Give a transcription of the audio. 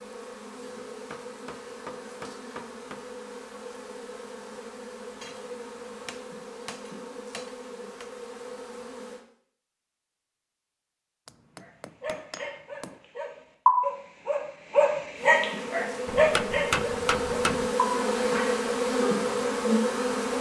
(no speech)